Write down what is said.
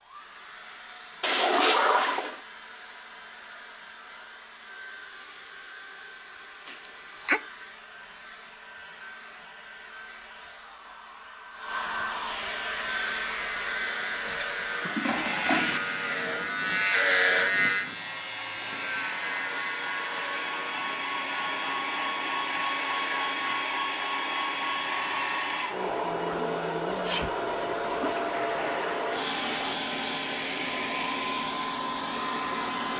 (no speech)